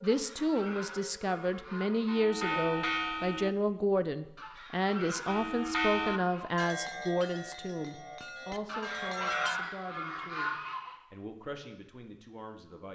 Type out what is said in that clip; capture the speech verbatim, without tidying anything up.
This tomb was discovered many years ago by General Gordon and is often spoken of as Gordon's Tomb, also called the Garden Tomb. And will crushing between the two arms of the vice